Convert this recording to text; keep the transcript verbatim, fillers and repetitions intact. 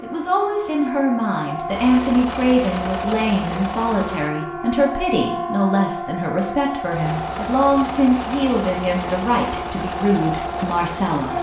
It was always in her mind that Anthony Craven was lame and solitary, and her pity, no less than her respect for him, had long since yielded him the right to be rude. Marcella.